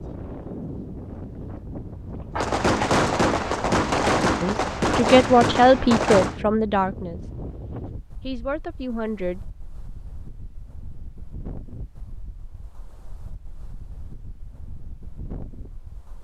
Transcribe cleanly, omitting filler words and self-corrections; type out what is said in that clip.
To get what help he could from the darkness. He's worth a few hundred.